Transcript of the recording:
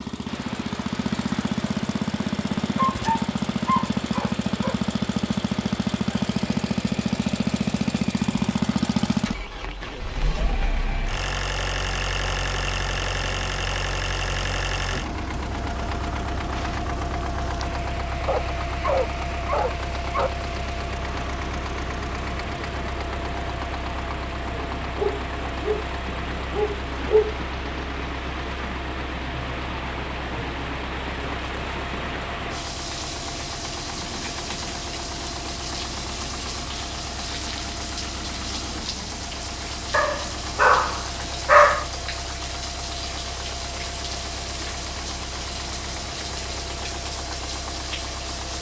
(no speech)